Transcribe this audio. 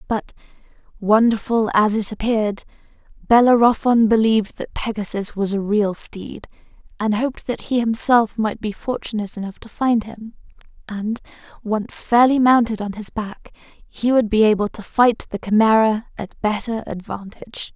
But, wonderful as it appeared, Bellerophon believed that Pegasus was a real steed, and hoped that he himself might be fortunate enough to find him, and, once fairly mounted on his back, he would be able to fight the Chimera at better advantage.